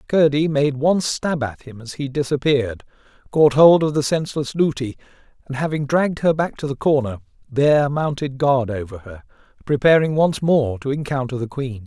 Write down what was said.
Curdie made one stab at him as he disappeared, caught hold of the senseless Lootie, and having dragged her back to the corner, there mounted guard over her, preparing once more to encounter the Queen.